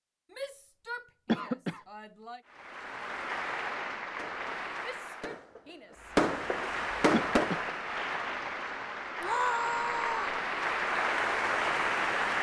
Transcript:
Mr. Penis, I'd like... Mr. Penis.